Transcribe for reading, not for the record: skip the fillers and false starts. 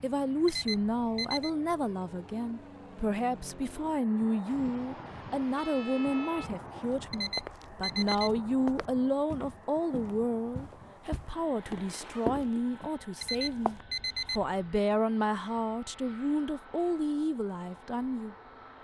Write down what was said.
If I lose you now, I will never love again. Perhaps before I knew you, another woman might have cured me. But now you, alone of all the world, have power to destroy me or to save me. For I bear on my heart the wound of all the evil I have done you.